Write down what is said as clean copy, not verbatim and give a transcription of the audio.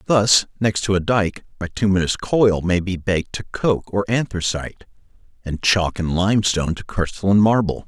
Thus, next to a dike, bituminous coal may be baked to coke or anthracite, and chalk and limestone to crystalline marble.